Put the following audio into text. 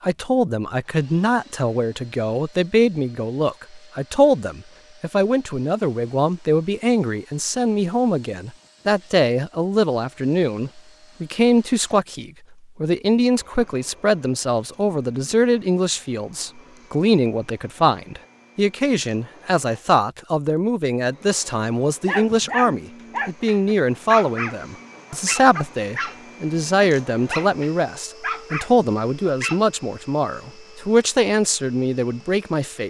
I told them I could not tell where to go. They bade me go look. I told them if I went to another wigwam, they would be angry and send me home again. That day, a little after noon, we came to Squakeag, where the Indians quickly spread themselves over the deserted English fields, gleaning what they could find. The occasion, as I thought, of their moving at this time was the English army, it being near and following them. It was a Sabbath day, and desired them to let me rest, and told them I would do as much more tomorrow. To which they answered me they would break my faith.